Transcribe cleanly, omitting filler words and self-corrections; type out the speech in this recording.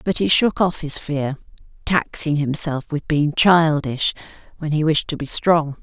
But he shook off his fear, taxing himself with being childish when he wished to be strong.